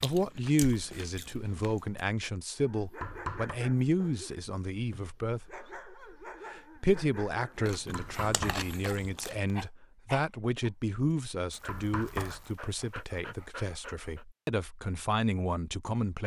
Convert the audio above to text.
Of what use is it to invoke an ancient sibyl when a muse is on the eve of birth? Pitiable actors in a tragedy nearing its end, that which it behooves us to do is to precipitate the catastrophe, instead of confining one to commonplace